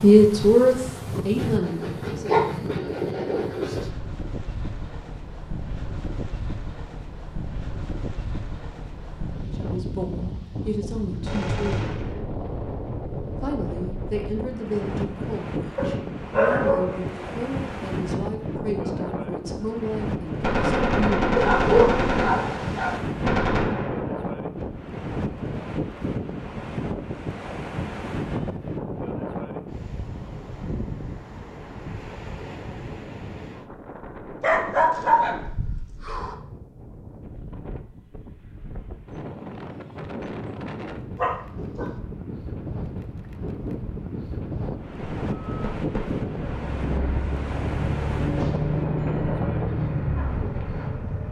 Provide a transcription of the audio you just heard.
It's worth 800. Charles bore. It is only 2 children. Finally, they entered the village of Coldbridge. Arnold and his wife praised God for its homeland and peace of